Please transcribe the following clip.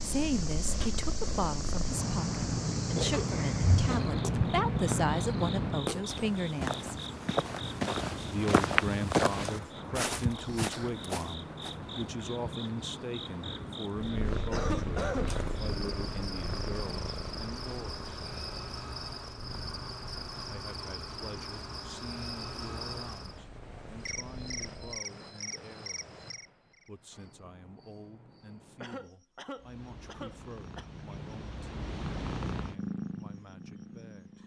Saying this, he took a bottle from his pocket and shook from it a tablet about the size of one of Ojo's fingernails. The old grandfather crept into his wigwam, which is often mistaken for a mere oak tree by little Indian girls and boys. I have had pleasure seeing with your eyes and trying your bow and arrow, but since I am old and feeble, I much prefer my own teeth and my magic bags.